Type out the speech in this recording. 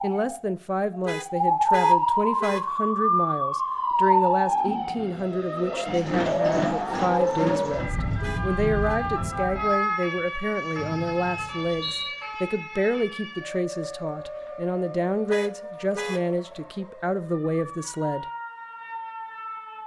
In less than 5 months, they had traveled 2,500 miles, during the last 1,800 of which they had had but 5 days' rest. When they arrived at Skagway, they were apparently on their last legs. They could barely keep the traces taut, and on the downgrades just managed to keep out of the way of the sled.